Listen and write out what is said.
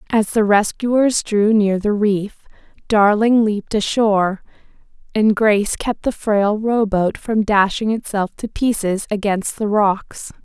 As the rescuers drew near the reef, Darling leaped ashore, and Grace kept the frail rowboat from dashing itself to pieces against the rocks.